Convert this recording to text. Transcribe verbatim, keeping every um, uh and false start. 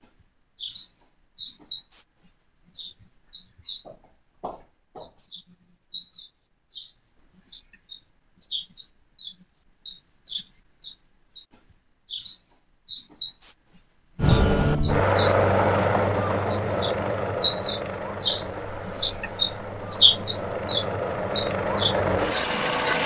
(no speech)